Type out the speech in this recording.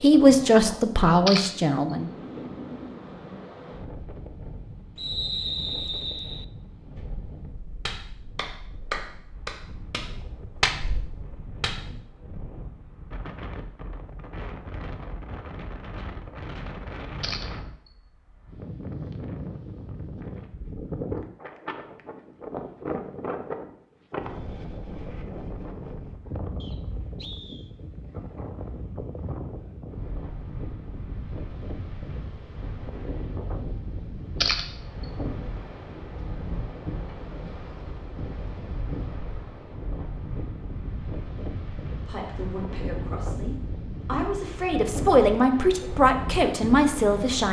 He was just a polished gentleman. Piped the woodpecker crossly. I was afraid of spoiling my pretty bright coat and my silver shine.